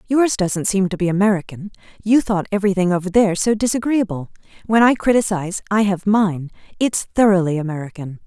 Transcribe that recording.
Yours doesn't seem to be American. You thought everything over there so disagreeable. When I criticize, I have mine. It's thoroughly American.